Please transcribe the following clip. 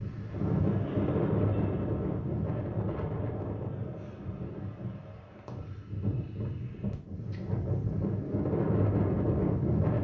(no speech)